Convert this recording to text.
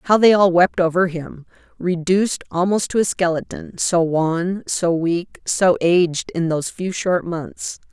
how they all wept over him, reduced almost to a skeleton, so wan, so weak, so aged in those few short months.